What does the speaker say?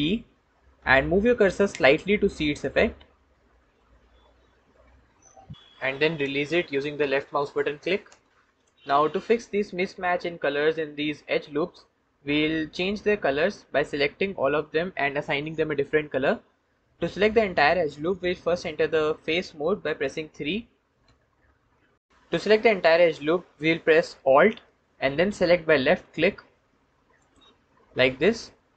key and move your cursor slightly to see its effect, and then release it using the left mouse button click. Now to fix this mismatch in colors in these edge loops, we'll change their colors by selecting all of them and assigning them a different color. To select the entire edge loop, we'll first enter the face mode by pressing 3. To select the entire edge loop, we'll press Alt and then select by left click like this.